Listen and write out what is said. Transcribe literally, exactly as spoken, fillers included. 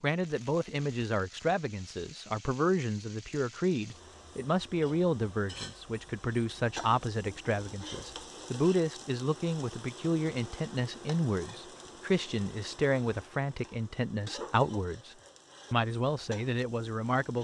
Granted that both images are extravagances, are perversions of the pure creed, it must be a real divergence which could produce such opposite extravagances. The Buddhist is looking with a peculiar intentness inwards. Christian is staring with a frantic intentness outwards. Might as well say that it was a remarkable